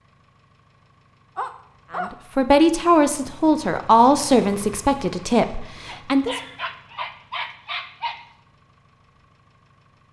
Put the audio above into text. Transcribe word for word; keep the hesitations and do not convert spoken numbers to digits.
For Betty Towers had told her all servants expected a tip, and this...